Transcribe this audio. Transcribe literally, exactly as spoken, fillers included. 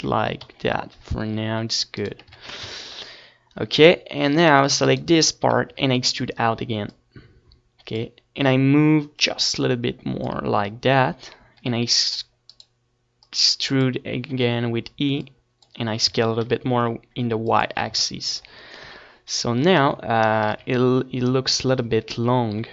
like that. For now it's good. Okay, and now select this part and extrude out again. Okay, and I move just a little bit more like that, and I extrude again with E, and I scale a little bit more in the Y-axis. So now uh, it, it looks a little bit long